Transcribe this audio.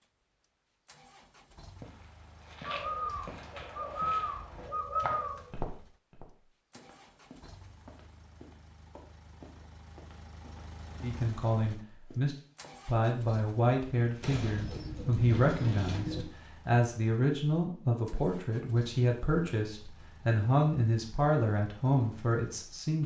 Ethan calling, mystified by a white-haired figure whom he recognized as the original of a portrait which he had purchased and hung in his parlor at home for its singular effect.